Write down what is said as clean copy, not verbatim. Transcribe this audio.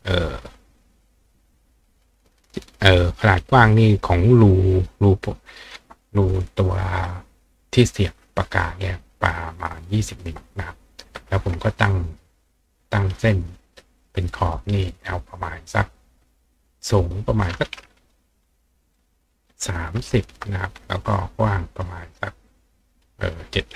ขนาดกว้างนี่ของรูตัวที่เสียบปากกาเนี่ยประมาณ20 มิลนะครับแล้วผมก็ตั้งเส้นเป็นขอบนี่เอาประมาณสักสูงประมาณสัก30นะครับแล้วก็กว้างประมาณสัก7